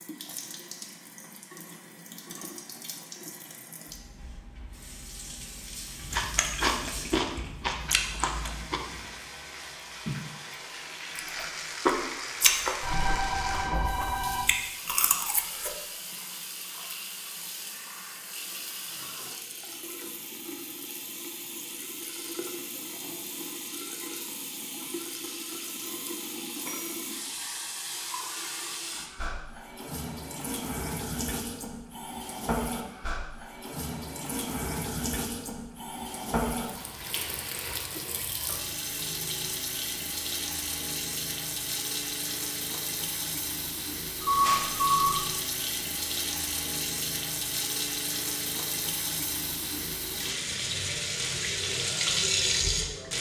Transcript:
(no speech)